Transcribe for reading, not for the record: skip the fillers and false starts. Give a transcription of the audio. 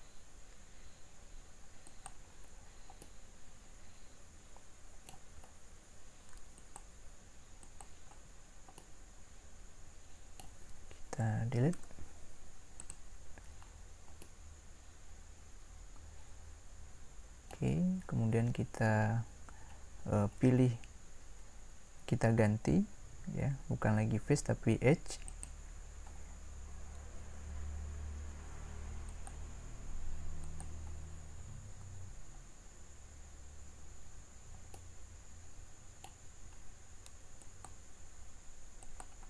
Kita delete. Oke, kemudian kita pilih, kita ganti ya, bukan lagi face tapi edge.